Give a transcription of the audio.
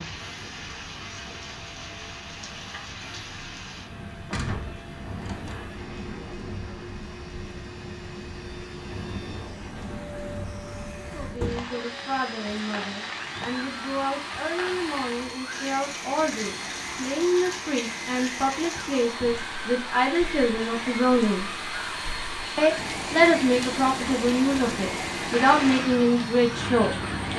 To the father and mother, and would go out early in the morning and stay out all day, playing in the streets and public places with idle children of his own age. Let us make a profitable use of it, without making any great show.